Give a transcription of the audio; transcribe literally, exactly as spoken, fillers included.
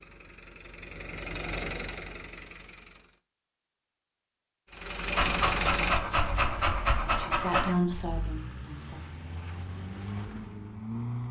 She sat down beside them and sobbed.